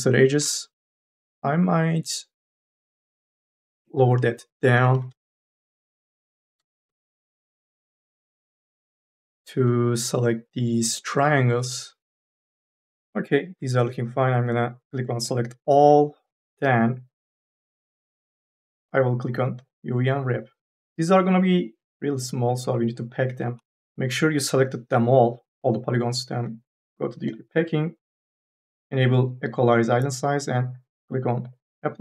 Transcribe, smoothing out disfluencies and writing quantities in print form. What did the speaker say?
Aegis. I might lower that down to select these triangles. Okay, these are looking fine. I'm gonna click on select all. Then I will click on UV unwrap. These are gonna be really small, so we need to pack them. Make sure you selected them all the polygons. Then go to the packing, enable equalize island size, and click on